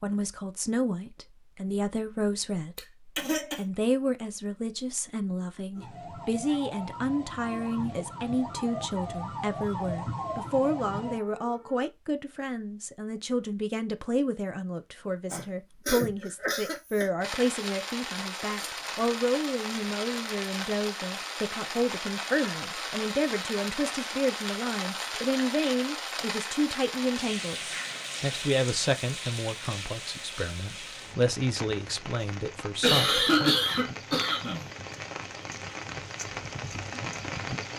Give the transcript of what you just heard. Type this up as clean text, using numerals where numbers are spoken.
One was called Snow White, and the other Rose Red, and they were as religious and loving, busy and untiring as any two children ever were. Before long, they were all quite good friends, and the children began to play with their unlooked-for visitor, pulling his thick fur or placing their feet on his back, or rolling him over and over. They caught hold of him firmly, and endeavored to untwist his beard from the line, but in vain. It was too tightly entangled. Next we have a second and more complex experiment, less easily explained at first sight.